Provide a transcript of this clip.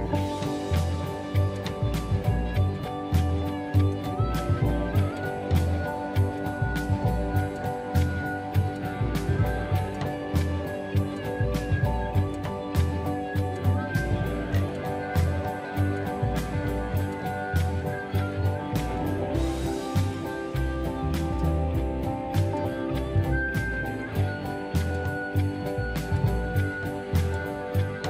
(no speech)